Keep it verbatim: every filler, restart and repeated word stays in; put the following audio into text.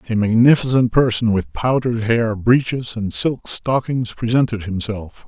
A magnificent person with powdered hair, breeches, and silk stockings presented himself.